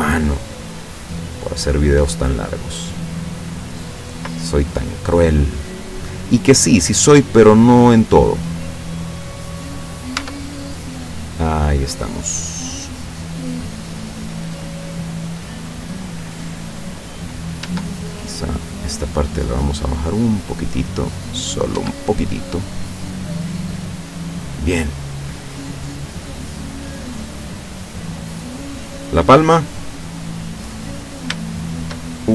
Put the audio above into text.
humano por hacer videos tan largos. Soy tan cruel. Y que sí soy, pero no en todo. Ahí estamos. Quizá esta parte la vamos a bajar un poquitito, solo un poquitito. Bien. La palma.